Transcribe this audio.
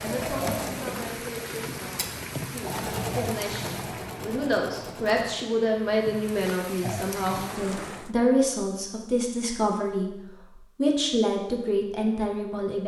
Who knows? Perhaps she would have made a new man of me somehow. The results of this discovery, which led to great and terrible events.